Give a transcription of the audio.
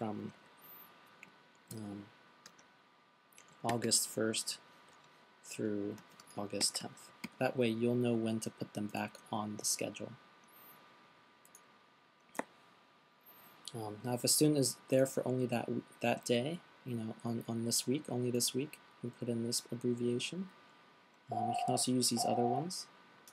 from August 1st through August 10th. That way you'll know when to put them back on the schedule. Now if a student is there for only that day, you know, on this week, only this week, you put in this abbreviation. You can also use these other ones.